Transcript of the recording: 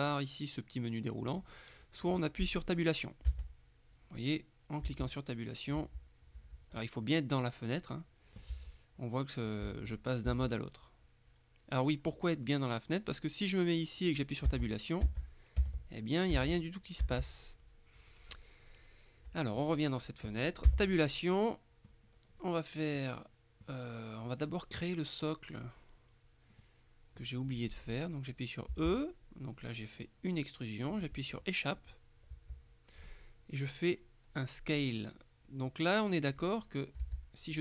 par ici ce petit menu déroulant, soit on appuie sur tabulation. Vous voyez, en cliquant sur tabulation, alors il faut bien être dans la fenêtre, hein, on voit que je passe d'un mode à l'autre. Alors oui, pourquoi être bien dans la fenêtre? Parce que si je me mets ici et que j'appuie sur tabulation, eh bien il n'y a rien du tout qui se passe. Alors on revient dans cette fenêtre, tabulation, on va faire, on va d'abord créer le socle que j'ai oublié de faire, donc j'appuie sur E, donc là j'ai fait une extrusion, j'appuie sur échappe, et je fais un scale. Donc là on est d'accord que si je